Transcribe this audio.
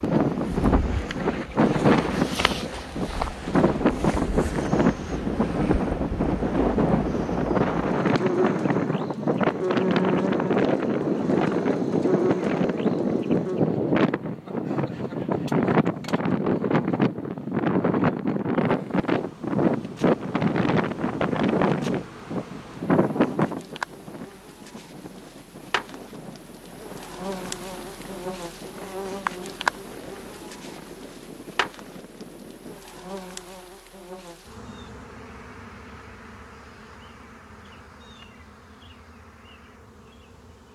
(no speech)